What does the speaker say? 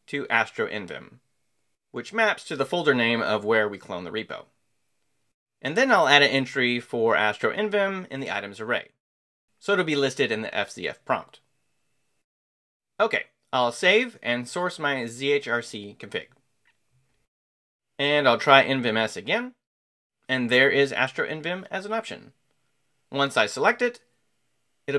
to AstroInvim, which maps to the folder name of where we clone the repo. And then I'll add an entry for AstroInvim in the items array, so it'll be listed in the FZF prompt. Okay, I'll save and source my ZHRC config. And I'll try NVIMS again, and there is AstroInvim as an option. Once I select it, it'll